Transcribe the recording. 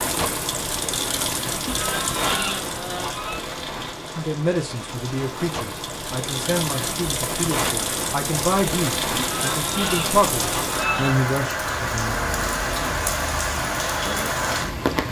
I can get medicines for the dear creatures. I can send my students to field school. I can buy geese. I can feed them properly. When you rush.